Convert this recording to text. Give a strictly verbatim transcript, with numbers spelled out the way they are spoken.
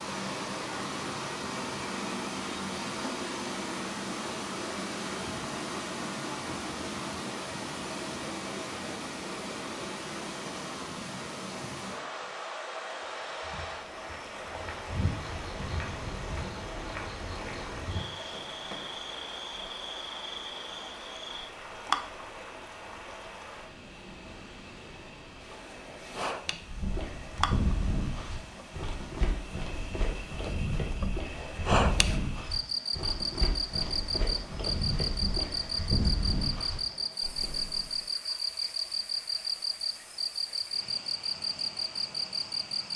(no speech)